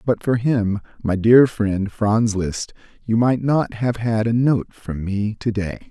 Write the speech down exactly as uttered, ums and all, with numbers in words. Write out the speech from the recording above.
But for him, my dear friend Franz Liszt, you might not have had a note from me today.